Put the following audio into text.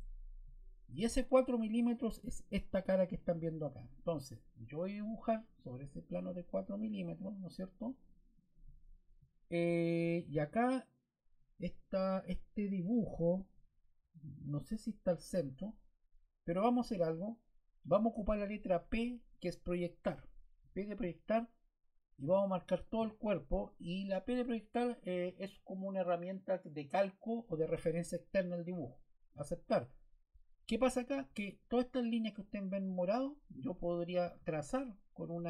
Y ese 4 milímetros es esta cara que están viendo acá. Entonces, yo voy a dibujar sobre ese plano de 4 milímetros, ¿no es cierto? Y acá está este dibujo, no sé si está al centro, pero vamos a hacer algo. Vamos a ocupar la letra P, que es proyectar. P de proyectar, y vamos a marcar todo el cuerpo. Y la P de proyectar es como una herramienta de calco o de referencia externa al dibujo. Aceptar. ¿Qué pasa acá? Que todas estas líneas que ustedes ven morado, yo podría trazar con una